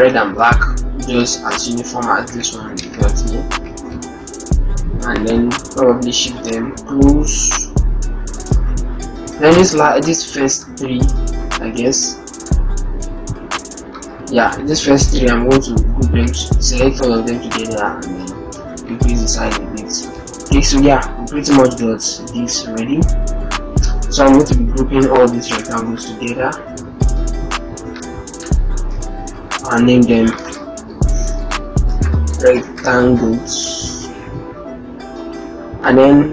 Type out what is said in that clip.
red and black, just as uniform as this one you can see, and then probably shift them close. Then this first three, I guess, yeah, this first three I'm going to group them, select all of them together, and then increase the size a bit. Okay, so yeah, we pretty much got this ready. So I'm going to be grouping all these rectangles together and name them rectangles, and then